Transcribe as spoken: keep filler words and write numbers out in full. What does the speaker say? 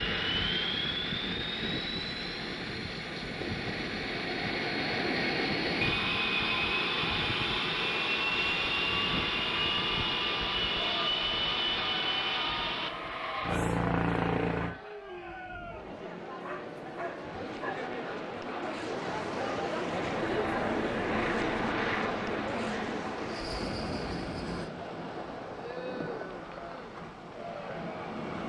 (no speech)